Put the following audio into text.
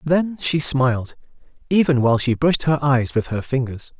Then she smiled, even while she brushed her eyes with her fingers.